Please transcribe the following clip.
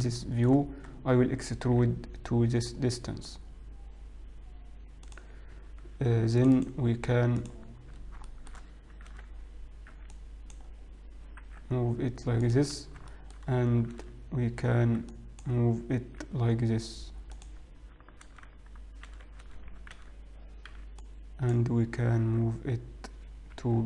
this view, I will extrude to this distance. Then we can move it like this, and we can move it like this, and we can move it to